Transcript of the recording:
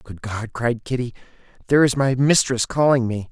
"Good God," cried Kitty, "there is my mistress calling me."